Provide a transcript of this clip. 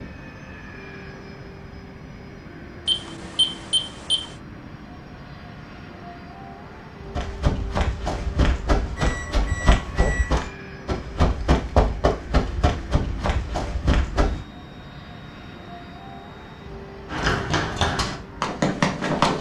(no speech)